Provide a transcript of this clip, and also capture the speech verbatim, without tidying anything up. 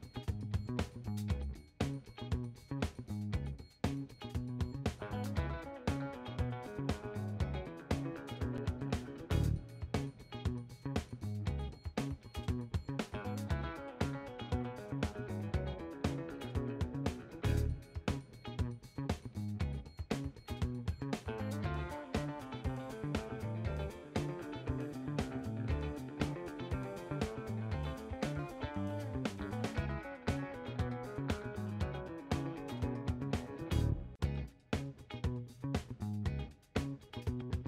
(no speech)